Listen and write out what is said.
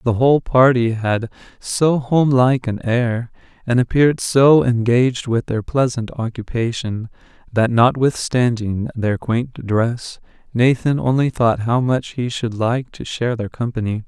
The whole party had so homelike an air, and appeared so engaged with their pleasant occupation, that notwithstanding their quaint dress, Nathan only thought how much he should like to share their company.